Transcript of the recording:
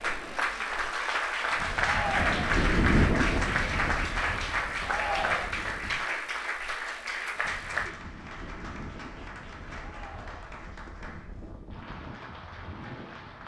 (no speech)